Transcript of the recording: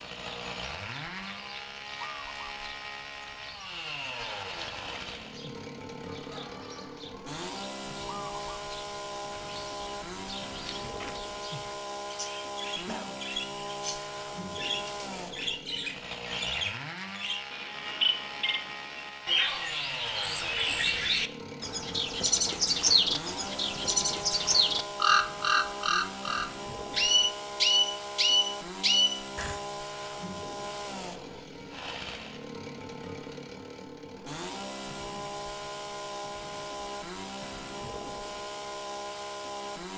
(no speech)